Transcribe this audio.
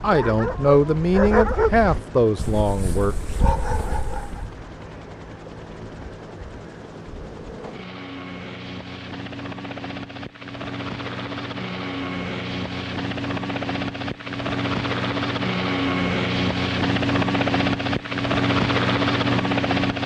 I don't know the meaning of half those long words.